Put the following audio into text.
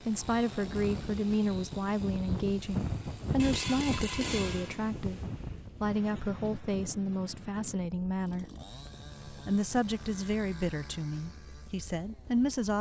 In spite of her grief, her demeanor was lively and engaging, and her smile particularly attractive, lighting up her whole face in the most fascinating manner. "And the subject is very bitter to me," he said, and Mrs.